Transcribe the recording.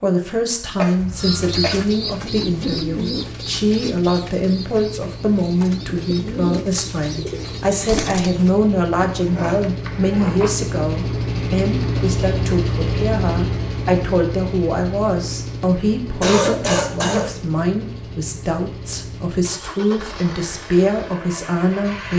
For the first time since the beginning of the interview, she allowed the impulse of the moment to lead her astray. "I said I had known her large and well many years ago, and with that to prepare her, I told her who I was." How he poisoned his wife's mind with doubts of his truth and despair of his honor